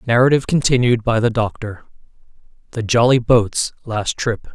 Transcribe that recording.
Narrative continued by the Doctor. The Jolly Boat's last trip.